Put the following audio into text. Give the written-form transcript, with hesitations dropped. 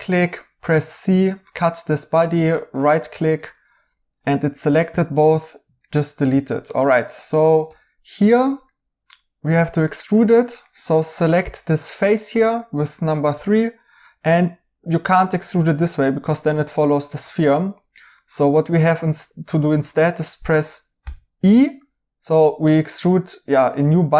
click, press C, cut this body, right click, and it's selected both, just delete it. Alright, so here we have to extrude it. So select this face here with number 3, and you can't extrude it this way because then it follows the sphere. So what we have to do instead is press E. So we extrude, a new body.